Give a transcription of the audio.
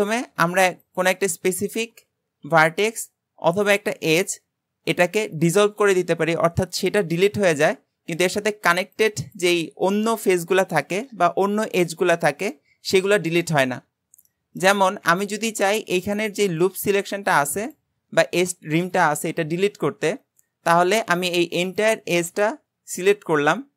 প্রথমে আমরা কোন একটা স্পেসিফিক ভার্টেক্স অথবা একটা এজ এটাকে ডিসলভ করে দিতে পারি, অর্থাৎ সেটা ডিলিট হয়ে যায়, কিন্তু এর সাথে কানেক্টেড যেই অন্য ফেজগুলো থাকে বা অন্য এজগুলো থাকে সেগুলো ডিলিট হয় না। যেমন আমি যদি চাই এইখানের যে লুপ সিলেকশনটা আছে বা এজ রিমটা আছে এটা ডিলিট করতে, তাহলে আমি এই এন্টায়ার এজটা সিলেক্ট করলাম,